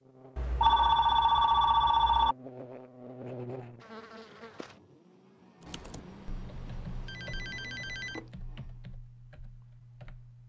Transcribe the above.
(no speech)